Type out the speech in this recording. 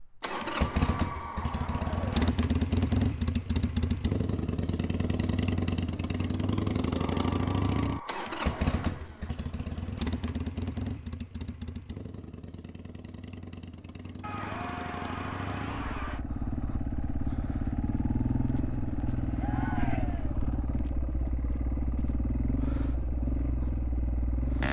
(no speech)